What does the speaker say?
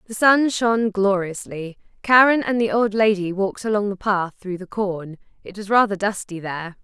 The sun shone gloriously. Karen and the old lady walked along the path through the corn. It was rather dusty there.